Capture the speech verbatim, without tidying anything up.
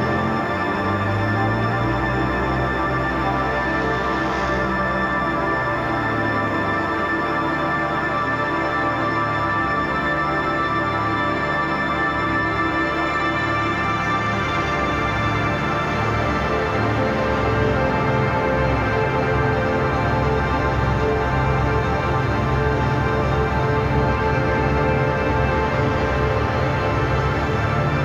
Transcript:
(no speech)